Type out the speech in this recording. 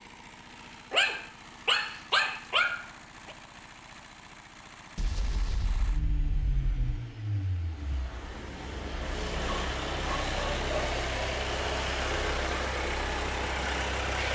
(no speech)